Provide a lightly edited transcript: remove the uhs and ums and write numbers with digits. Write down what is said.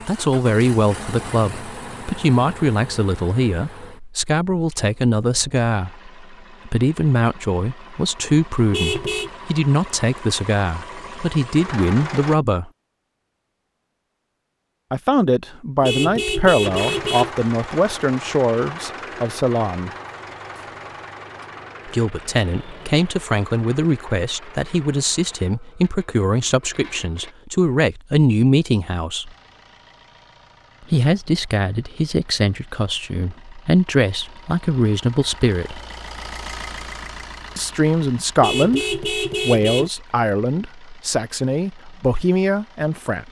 That's all very well for the club, but you might relax a little here. Scarborough will take another cigar. But even Mountjoy was too prudent. He did not take the cigar, but he did win the rubber. I found it by the 9th parallel off the northwestern shores of Ceylon. Gilbert Tennant came to Franklin with a request that he would assist him in procuring subscriptions to erect a new meeting house. He has discarded his eccentric costume and dressed like a reasonable spirit. Streams in Scotland, Wales, Ireland, Saxony, Bohemia, and France.